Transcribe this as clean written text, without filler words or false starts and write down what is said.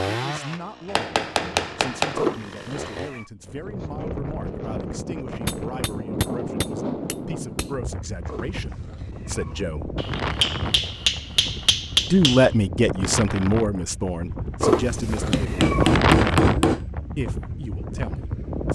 It is not long since he told me that Mr. Harrington's very mild remark about extinguishing bribery and corruption was a piece of gross exaggeration, said Joe. Do let me get you something more, Miss Thorne, suggested Mr. Higley. If you will tell me.